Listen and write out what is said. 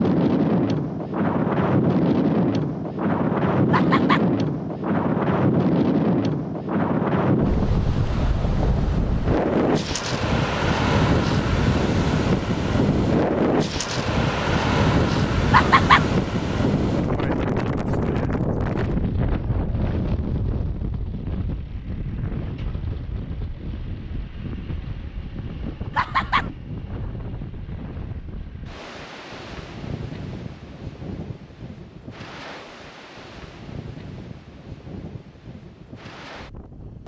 (no speech)